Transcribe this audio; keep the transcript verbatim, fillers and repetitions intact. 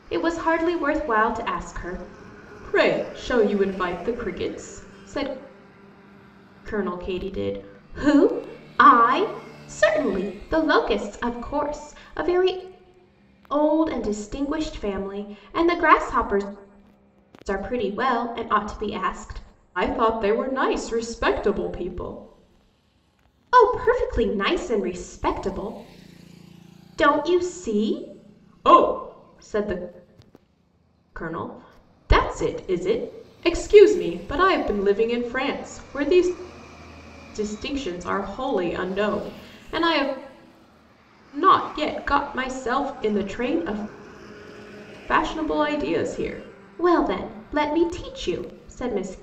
It was hardly worth while to ask her. "Pray, shall you invite the Crickets?" said Colonel Katydid. "Who? I? Certainly, the Locusts, of course, a very old and distinguished family, and the Grasshoppers are pretty well, and ought to be asked." "I thought they were nice, respectable people." "Oh, perfectly nice and respectable. Don't you see?" "Oh," said the Colonel, "that's it, is it? Excuse me, but I have been living in France, where these distinctions are wholly unknown, and I have not yet got myself in the train of fashionable ideas here." "Well then, let me teach you," said Miss